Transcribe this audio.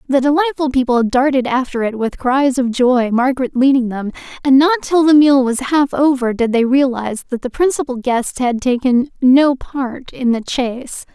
The delightful people darted after it with cries of joy, Margaret leading them, and not till the meal was half over did they realize that the principal guests had taken no part in the chase.